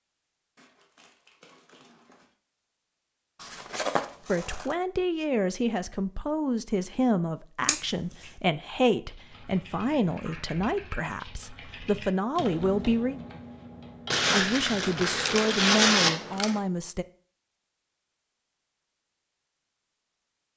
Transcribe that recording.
For 20 years he has composed his hymn of action and hate, and finally, tonight perhaps, the finale will be I wish I could destroy the memory of all my mistakes.